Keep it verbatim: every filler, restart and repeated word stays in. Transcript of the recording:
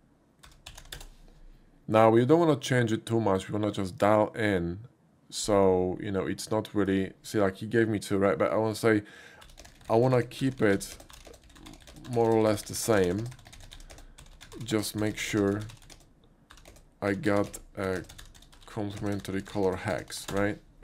Now, we don't want to change it too much. We want to just dial in. So, you know, it's not really, see, like he gave me two, right? But I want to say, I want to keep it more or less the same. Just make sure I got a complementary color hex, right?